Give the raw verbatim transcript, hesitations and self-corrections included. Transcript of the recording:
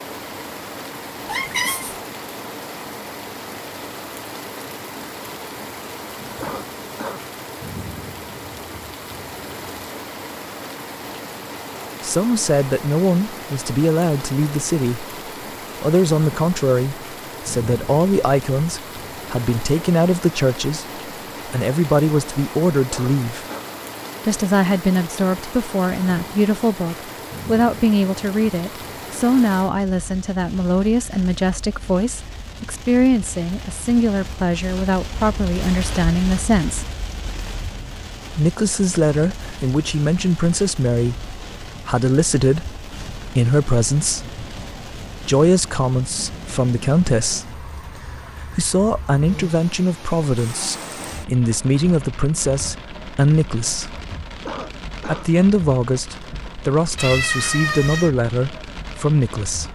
Some said that no one was to be allowed to leave the city. Others, on the contrary, said that all the icons had been taken out of the churches and everybody was to be ordered to leave. Just as I had been absorbed before in that beautiful book, without being able to read it, so now I listened to that melodious and majestic voice, experiencing a singular pleasure without properly understanding the sense. Nicholas's letter, in which he mentioned Princess Mary, had elicited, in her presence, joyous comments from the Countess, who saw an intervention of Providence in this meeting of the Princess and Nicholas. At the end of August, the Rostovs received another letter from Nicholas.